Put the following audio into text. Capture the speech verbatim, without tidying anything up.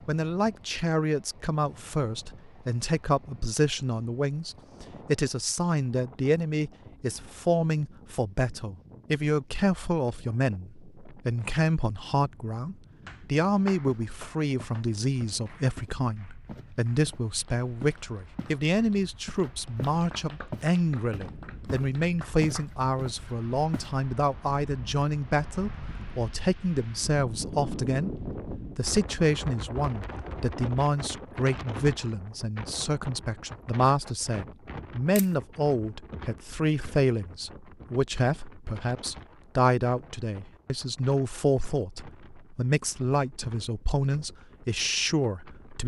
When the light chariots come out first and take up a position on the wings, it is a sign that the enemy is forming for battle. If you are careful of your men and camp on hard ground, the army will be free from disease of every kind, and this will spell victory. If the enemy's troops march up angrily and remain facing ours for a long time without either joining battle or taking themselves off again, the situation is one that demands great vigilance and circumspection. The Master said, "Men of old had three failings, which have, perhaps, died out today. This is no forethought. The mixed light of his opponents is sure